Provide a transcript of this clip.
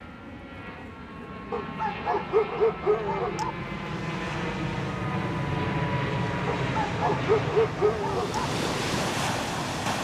(no speech)